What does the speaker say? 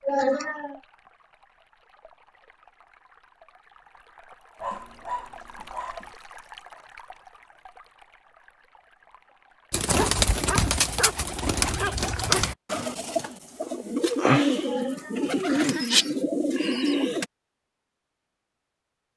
(no speech)